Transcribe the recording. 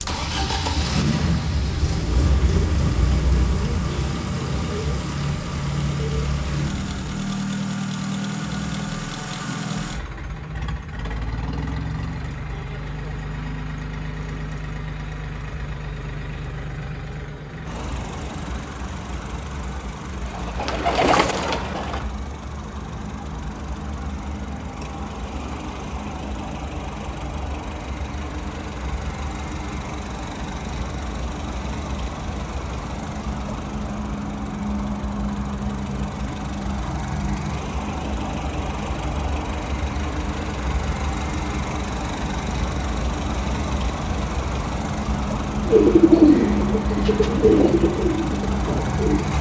(no speech)